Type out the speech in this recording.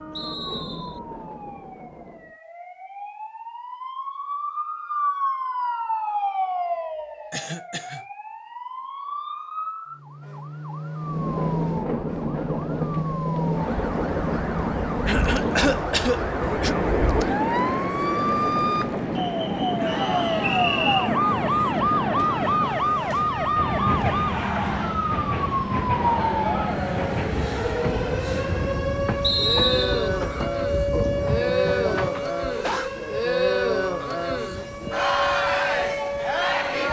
(no speech)